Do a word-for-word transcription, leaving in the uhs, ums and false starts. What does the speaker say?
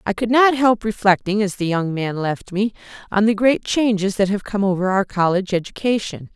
I could not help reflecting, as the young man left me, on the great changes that have come over our college education.